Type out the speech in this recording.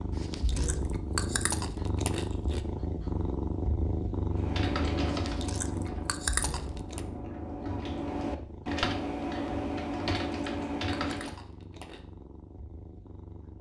(no speech)